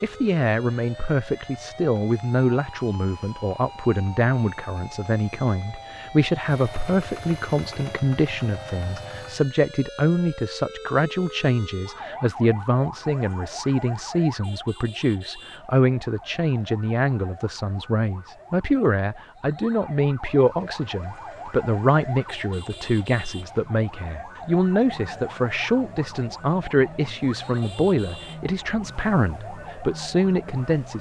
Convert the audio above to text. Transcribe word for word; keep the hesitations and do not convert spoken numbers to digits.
If the air remained perfectly still with no lateral movement or upward and downward currents of any kind, we should have a perfectly constant condition of things, subjected only to such gradual changes as the advancing and receding seasons would produce owing to the change in the angle of the sun's rays. By pure air, I do not mean pure oxygen, but the right mixture of the two gases that make air. You will notice that for a short distance after it issues from the boiler, it is transparent, but soon it condenses